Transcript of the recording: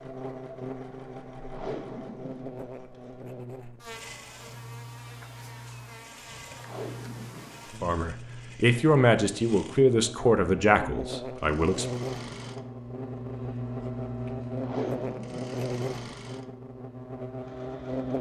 Farmer, if your majesty will clear this court of the jackals, I will explain.